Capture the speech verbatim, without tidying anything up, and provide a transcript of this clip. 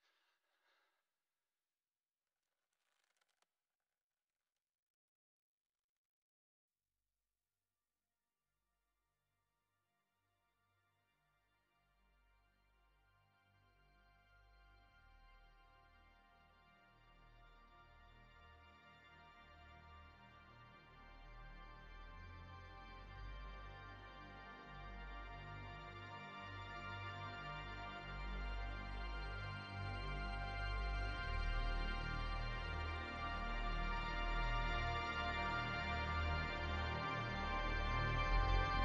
(no speech)